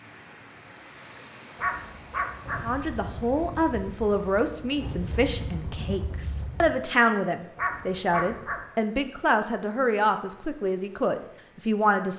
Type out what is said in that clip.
Conjured the whole oven full of roast meats and fish and cakes. "Out of the town with him," they shouted, and Big Klaus had to hurry off as quickly as he could if he wanted to